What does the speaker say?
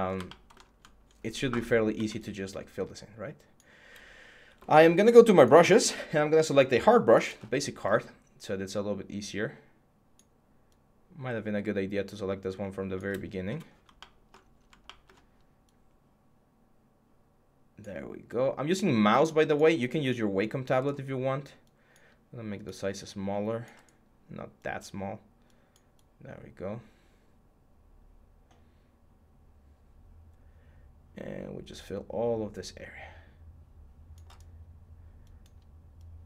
it should be fairly easy to just like fill this in, right? I am gonna go to my brushes and I'm gonna select a hard brush, the basic hard, so that's a little bit easier. Might have been a good idea to select this one from the very beginning. There we go. I'm using mouse, by the way. You can use your Wacom tablet if you want. I'm gonna make the size smaller, not that small. There we go. And we just fill all of this area.